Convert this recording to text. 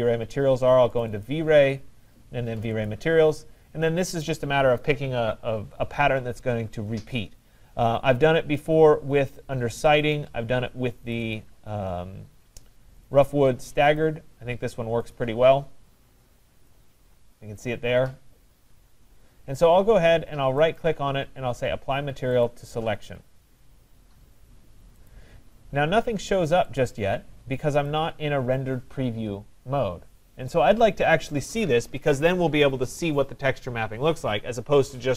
V-Ray materials are. I'll go into V-Ray and then V-Ray materials. And then this is just a matter of picking a pattern that's going to repeat. I've done it before with under siding. I've done it with the rough wood staggered. I think this one works pretty well. You can see it there. And so I'll go ahead and I'll right click on it and I'll say apply material to selection. Now nothing shows up just yet because I'm not in a rendered preview mode. And so I'd like to actually see this because then we'll be able to see what the texture mapping looks like as opposed to just